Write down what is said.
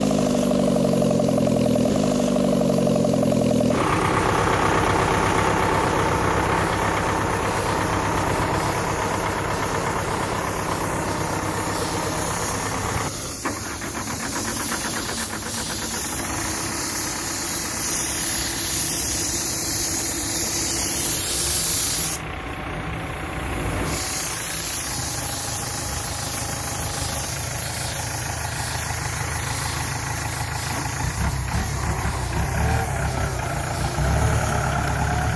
(no speech)